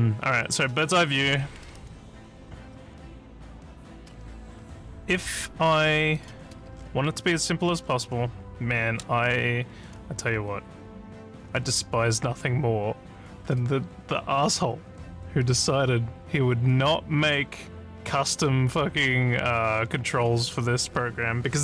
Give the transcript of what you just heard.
Alright, so bird's eye view. If I want it to be as simple as possible, man, I tell you what, I despise nothing more than the asshole who decided he would not make custom fucking controls for this program, because